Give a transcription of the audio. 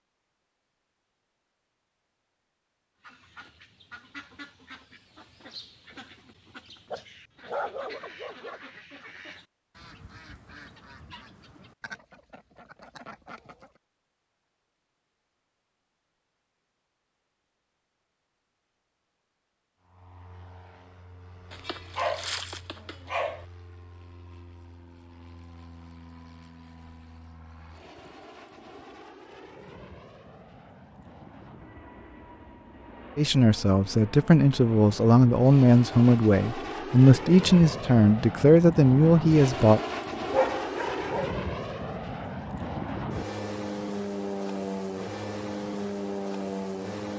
Station ourselves at different intervals along the old man's homeward way, and must each in his turn declare that the mule he has bought